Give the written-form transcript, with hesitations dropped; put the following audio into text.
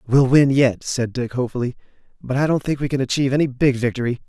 "We'll win yet," said Dick hopefully, "but I don't think we can achieve any big victory."